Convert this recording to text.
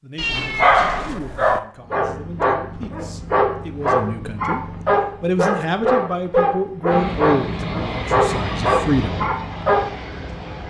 The nation was a peace. It was a new country, but it was inhabited by a people growing old and exercise of freedom.